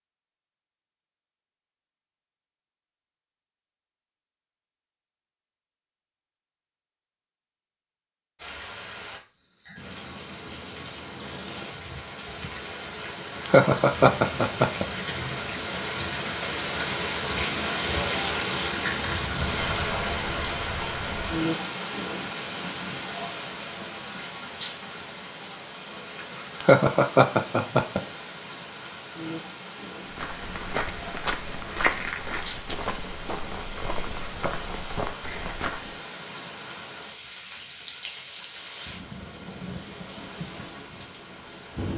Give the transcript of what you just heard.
(no speech)